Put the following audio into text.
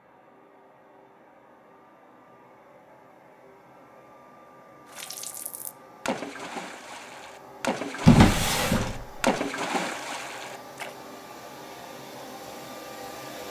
(no speech)